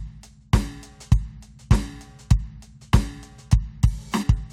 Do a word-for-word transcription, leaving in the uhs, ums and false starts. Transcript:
(no speech)